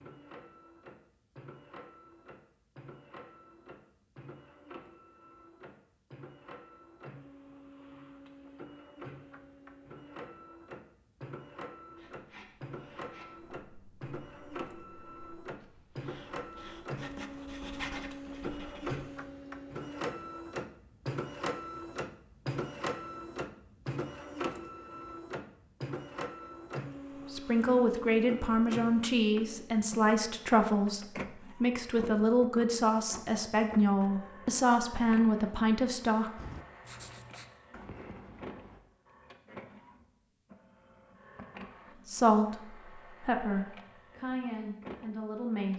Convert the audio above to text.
Sprinkle with grated Parmesan cheese and sliced truffles, mixed with a little good sauce Espagnole. Fill a saucepan with a pint of stock. Salt, pepper, cayenne, and a little mace.